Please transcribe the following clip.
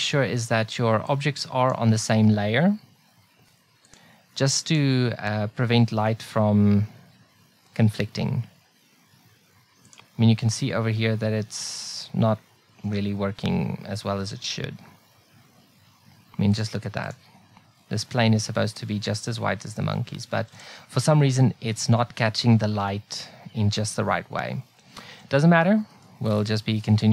sure is that your objects are on the same layer, just to prevent light from conflicting. I mean, you can see over here that it's not really working as well as it should. I mean, just look at that. This plane is supposed to be just as white as the monkeys, but for some reason it's not catching the light in just the right way. Doesn't matter, we'll just be continuing.